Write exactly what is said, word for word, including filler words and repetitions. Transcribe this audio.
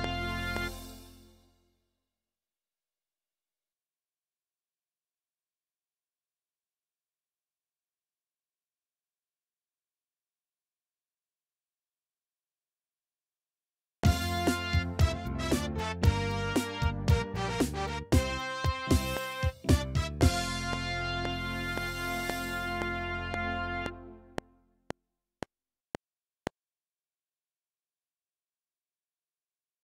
(no speech)